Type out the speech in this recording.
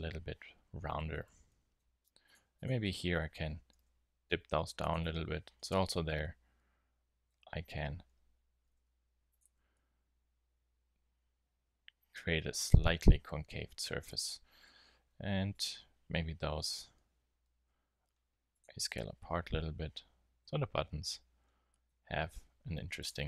a little bit rounder. And maybe here I can dip those down a little bit. It's also there. I can create a slightly concave surface. And maybe those I scale apart a little bit so the buttons have an interesting